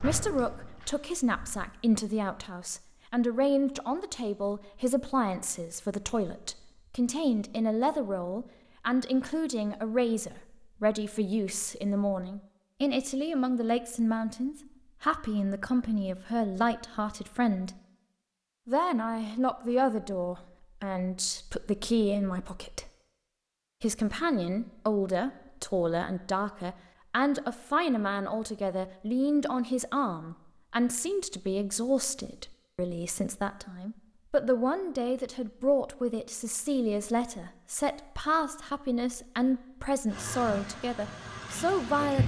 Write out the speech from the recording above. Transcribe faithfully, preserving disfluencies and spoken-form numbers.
Mister Rook took his knapsack into the outhouse and arranged on the table his appliances for the toilet, contained in a leather roll and including a razor, ready for use in the morning. In Italy, among the lakes and mountains, happy in the company of her light-hearted friend. Then I locked the other door and put the key in my pocket. His companion, older, taller and darker, and a finer man altogether, leaned on his arm and seemed to be exhausted, really, since that time. But the one day that had brought with it Cecilia's letter set past happiness and present sorrow together so violently